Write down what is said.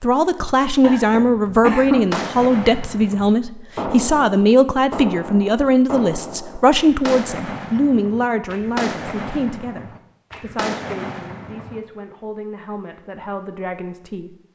Through all the clashing of his armour reverberating in the hollow depths of his helmet, he saw the mail-clad figure from the other end of the lists, rushing towards him, looming larger and larger as they came together. Beside Stranger, Theseus went holding the helmet that held the dragon's teeth.